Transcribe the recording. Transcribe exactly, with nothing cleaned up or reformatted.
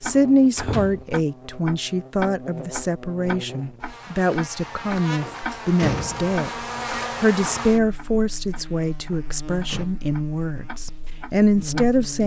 Sydney's heart ached when she thought of the separation that was to come with the next day. Her despair forced its way to expression in words, and instead of saying